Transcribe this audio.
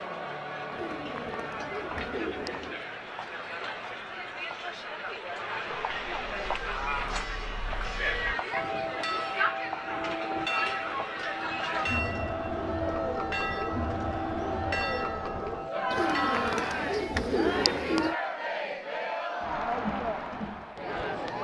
(no speech)